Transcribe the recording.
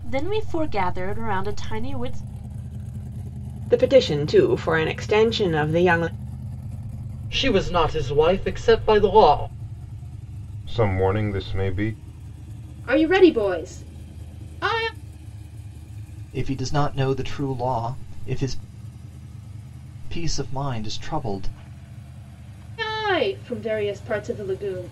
Then we foregathered around a tiny wood. The petition, too, for an extension of the young... She was not his wife except by the law. Some morning this may be. Are you ready, boys? I am. If he does not know the true law, if his peace of mind is troubled. Aye, from various parts of the lagoon.